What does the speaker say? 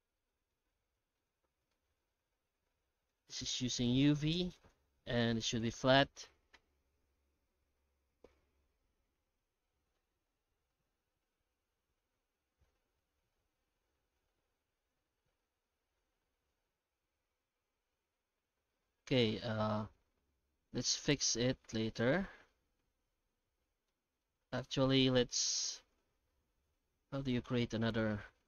This is using UV and it should be flat. Okay, let's fix it later. Actually, how do you create another